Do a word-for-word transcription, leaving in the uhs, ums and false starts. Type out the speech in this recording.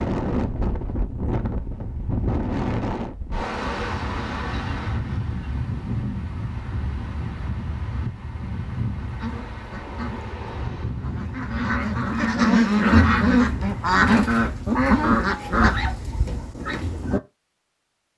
(no speech)